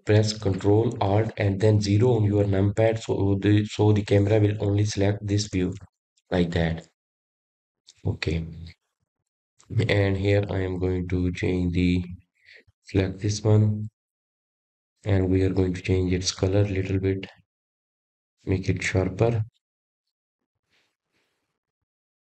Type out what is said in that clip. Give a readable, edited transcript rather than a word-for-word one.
press Ctrl Alt and then 0 on your numpad, so the camera will only select this view like that. Okay, and here I am going to select this one, and we are going to change its color a little bit, make it sharper.